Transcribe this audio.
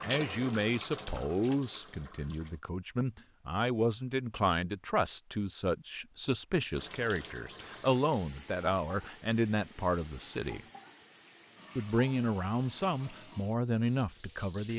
As you may suppose, continued the coachman, I wasn't inclined to trust two such suspicious characters, alone at that hour and in that part of the city. Would bring in around some more than enough to cover the